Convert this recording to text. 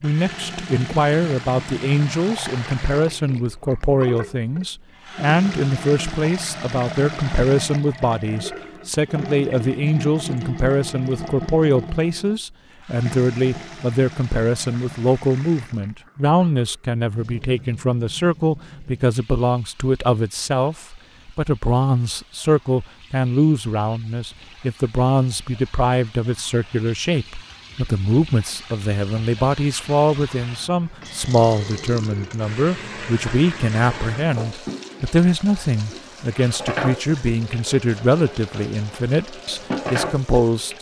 We next inquire about the angels in comparison with corporeal things, and, in the first place, about their comparison with bodies, secondly, of the angels in comparison with corporeal places, and thirdly, of their comparison with local movement. Roundness can never be taken from the circle because it belongs to it of itself, but a bronze circle can lose roundness if the bronze be deprived of its circular shape. But the movements of the heavenly bodies fall within some small determined number which we can apprehend. But there is nothing against a creature being considered relatively infinite, is composed